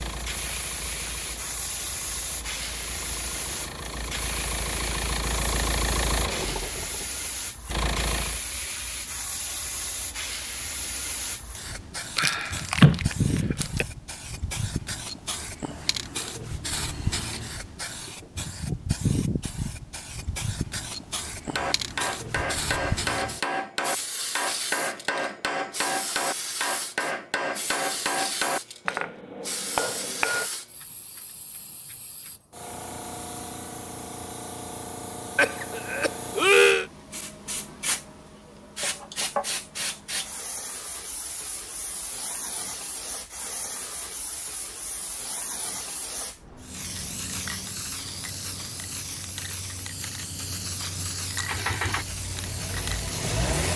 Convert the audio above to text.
(no speech)